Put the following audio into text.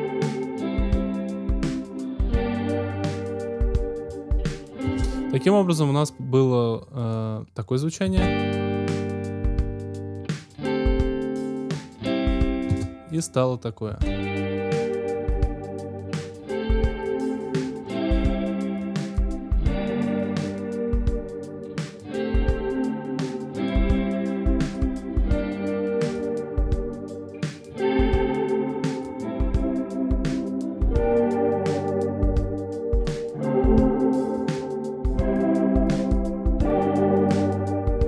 Таким образом, у нас было такое звучание. И стало такое.